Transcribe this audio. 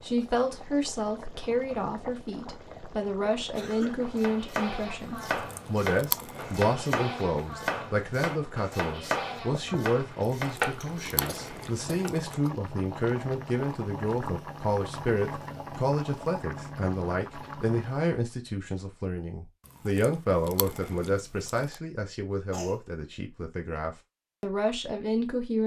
She felt herself carried off her feet by the rush of incoherent impressions. Modeste blossomed and flows, like that of Catullus. Was she worth all these precautions? The same is true of the encouragement given to the growth of college spirit, college athletics, and the like in the higher institutions of learning. The young fellow looked at Modeste precisely as he would have looked at a cheap lithograph. The rush of incoherent